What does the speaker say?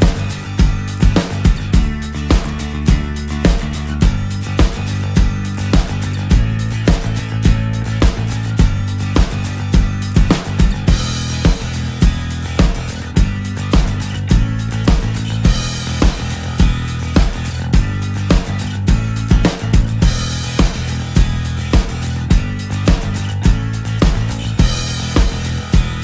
(no speech)